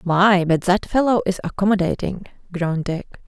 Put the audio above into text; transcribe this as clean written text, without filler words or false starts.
My, but that fellow is accommodating, groaned Dick.